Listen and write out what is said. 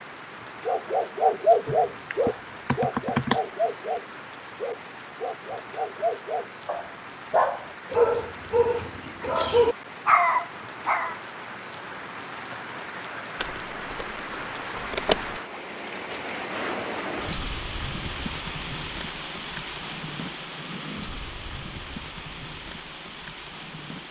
(no speech)